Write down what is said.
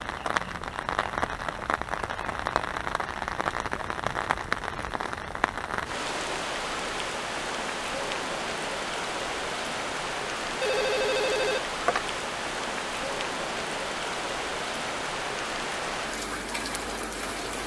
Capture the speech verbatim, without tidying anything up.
(no speech)